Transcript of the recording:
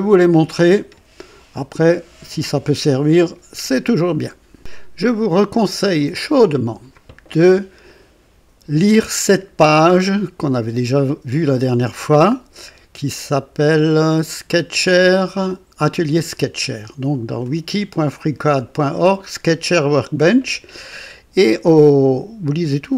Je vous l'ai montré. Après, si ça peut servir, c'est toujours bien. Je vous reconseille chaudement de lire cette page qu'on avait déjà vue la dernière fois, qui s'appelle Sketcher, Atelier Sketcher. Donc dans wiki.freecad.org, Sketcher Workbench. Et vous lisez tout.